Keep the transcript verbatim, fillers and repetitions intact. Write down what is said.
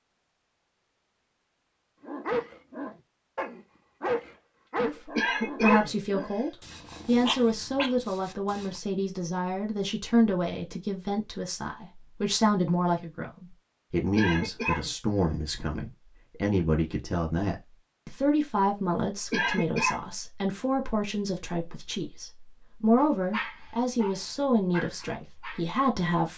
Perhaps you feel cold? The answer was so little like the one Mercedes desired that she turned away to give vent to a sigh, which sounded more like a groan. It means that a storm is coming. Anybody could tell that. Thirty-five mullets with tomato sauce, and four portions of tripe with cheese. Moreover, as he was so in need of strength, he had to have